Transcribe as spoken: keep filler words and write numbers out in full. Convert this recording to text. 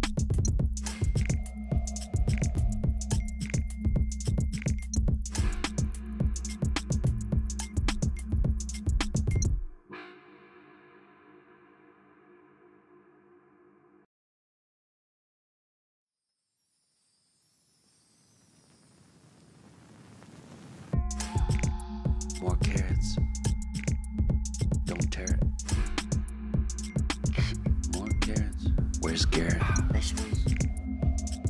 More carrots. Don't tear it. More carrots. Where's Garrett? Vegetables.